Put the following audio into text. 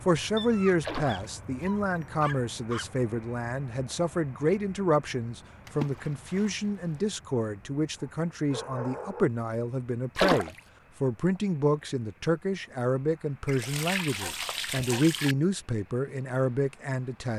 For several years past, the inland commerce of this favored land had suffered great interruptions from the confusion and discord to which the countries on the Upper Nile have been a prey, for printing books in the Turkish, Arabic, and Persian languages, and a weekly newspaper in Arabic and Italian.